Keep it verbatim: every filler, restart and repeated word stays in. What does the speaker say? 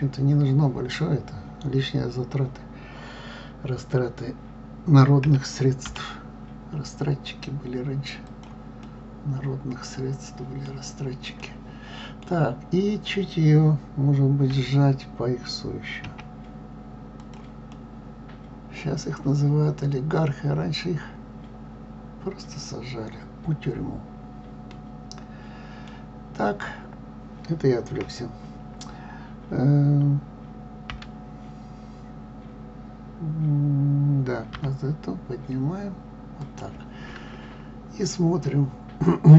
Это не нужно большое, это лишние затраты, растраты народных средств. Растратчики были раньше. Народных средств были растратчики. Так, и чуть ее, может быть, сжать по иксу еще. Сейчас их называют олигархи, а раньше их просто сажали в тюрьму. Так, это я отвлекся. Да, вот это поднимаем вот так и смотрим.